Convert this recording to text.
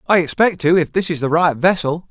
I expect to if this is the right vessel.